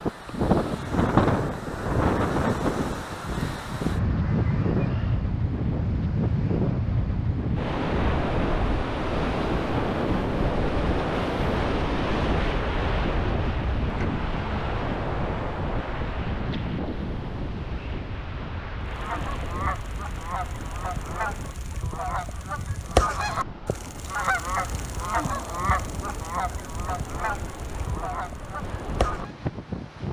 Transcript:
(no speech)